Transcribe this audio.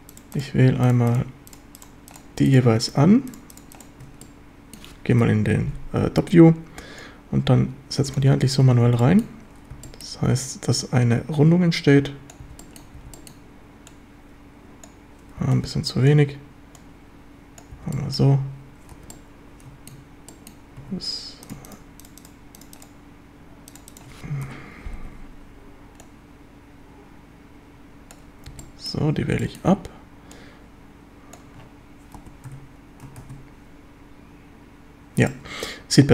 Ich wähle einmal die jeweils an, gehe mal in den Top-View und dann setzt man die eigentlich so manuell rein. Das heißt, dass eine Rundung entsteht. Ein bisschen zu wenig. Machen wir so. Das so, die wähle ich ab. Ja, sieht